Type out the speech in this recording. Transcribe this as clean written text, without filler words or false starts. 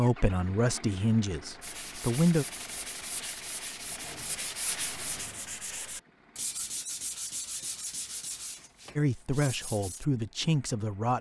open on rusty hinges. The window... carry threshold through the chinks of the rotten